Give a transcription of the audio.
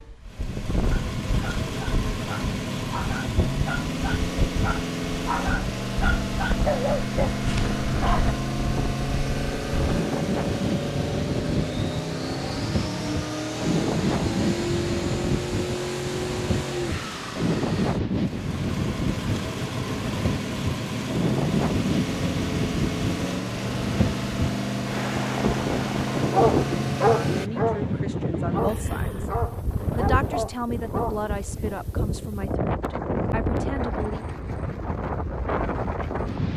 Christians on both sides. The doctors tell me that the blood I spit up comes from my throat. I pretend to believe